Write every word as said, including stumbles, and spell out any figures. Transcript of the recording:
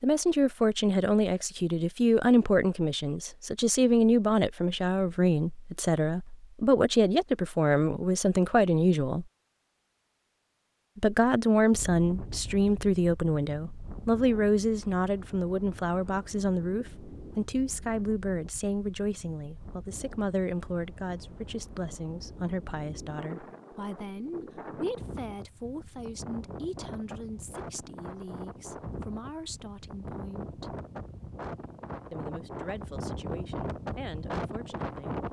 The Messenger of Fortune had only executed a few unimportant commissions, such as saving a new bonnet from a shower of rain, et cetera, but what she had yet to perform was something quite unusual. But God's warm sun streamed through the open window. Lovely roses nodded from the wooden flower boxes on the roof, and two sky-blue birds sang rejoicingly while the sick mother implored God's richest blessings on her pious daughter. By then, we had fared four thousand eight hundred sixty leagues from our starting point. In the most dreadful situation, and unfortunately,